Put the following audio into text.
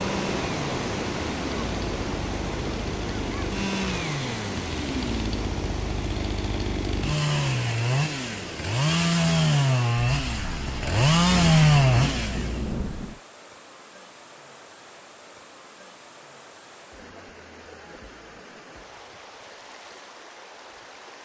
(no speech)